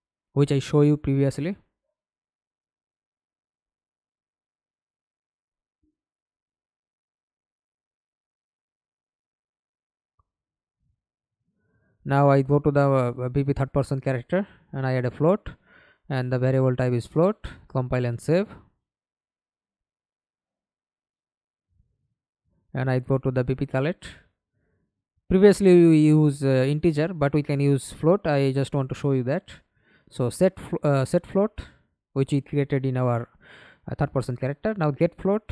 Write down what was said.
which I show you previously. Now I go to the BP third person character and I add a float, and the variable type is float. Compile and save. And I go to the BP collect. Previously we use integer, but we can use float. I just want to show you that. So set float, which we created in our third person character. Now get float.